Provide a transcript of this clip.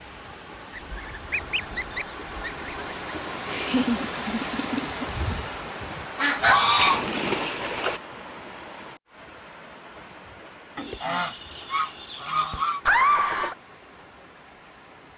(no speech)